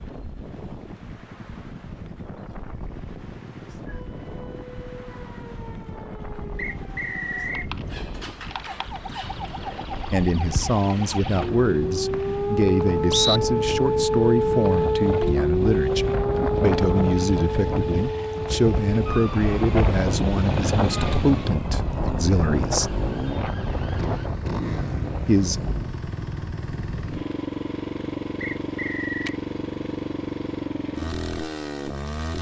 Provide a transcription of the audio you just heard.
And in his Songs Without Words, gave a decisive short story form to piano literature. Beethoven used it effectively. Chopin appropriated it as one of his most potent auxiliaries. His